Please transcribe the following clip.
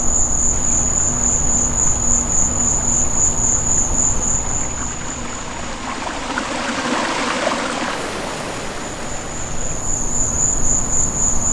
(no speech)